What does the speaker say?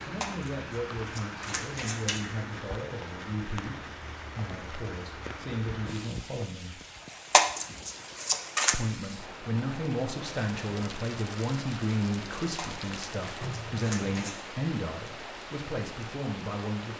You can't see it and where you have the diode or UV cores, seeing that he did not follow me. Appointment. When nothing more substantial than a plate of whitey greeny crispy stuff resembling endive was placed before me by one of the